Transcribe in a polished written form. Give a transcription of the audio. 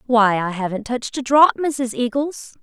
Why, I haven't touched a drop, Mrs. Eagles.